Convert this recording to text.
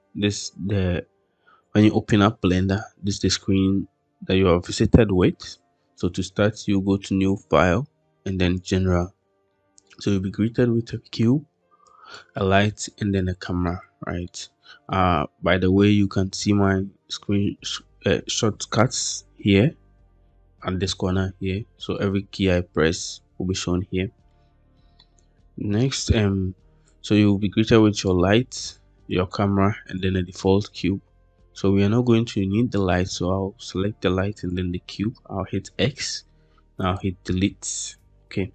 when you open up Blender, this is the screen that you are visited with. So to start, you go to new file and then general. So you'll be greeted with a cube, a light, and then a camera, right? By the way, you can see my screen shortcuts here at this corner here. So every key I press will be shown here. Next, so you'll be greeted with your light, your camera, and then a default cube. So we are not going to need the light, so I'll select the light and then the cube. I'll hit X. Now hit delete. Okay.